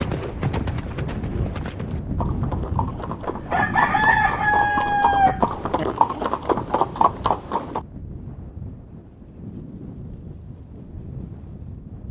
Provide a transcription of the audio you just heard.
(no speech)